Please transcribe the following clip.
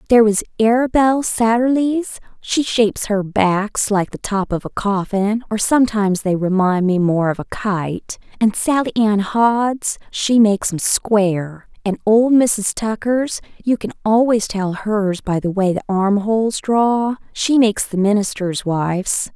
There was Arabelle Satterlees. She shapes her backs like the top of a coffin, or sometimes they remind me more of a kite. And Sally Ann Hodds, she makes them square. And old Mrs. Tucker's, you can always tell hers by the way the armholes draw. She makes the minister's wives.